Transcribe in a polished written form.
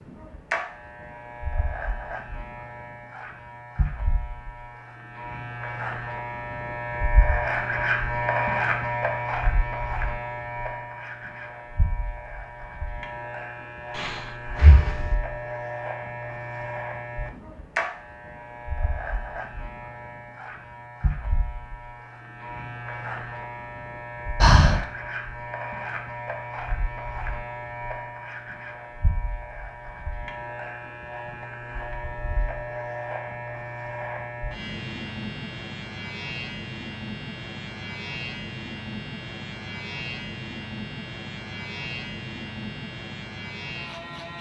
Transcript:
(no speech)